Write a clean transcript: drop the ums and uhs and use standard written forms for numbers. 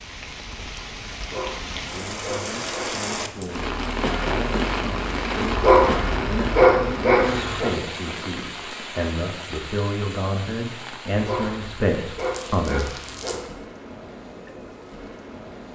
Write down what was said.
And thus fulfill your godhood, answering space, Father.